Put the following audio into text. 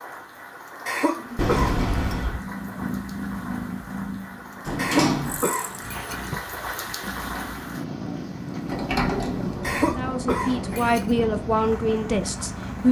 Feet wide wheel of wound green discs